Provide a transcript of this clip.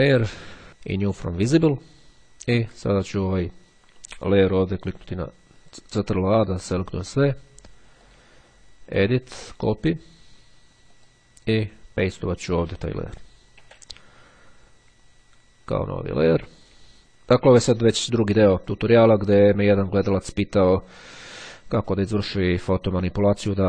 layer i new from visible. I sada ću ovaj layer ovdje kliknuti na Ctrl+A da selektujem sve. Edit, copy i pastovat ću ovdje taj layer kao novi layer. Dakle, ovo je sad već drugi deo tutoriala gdje me jedan gledalac pitao kako da izvrši fotomanipulaciju da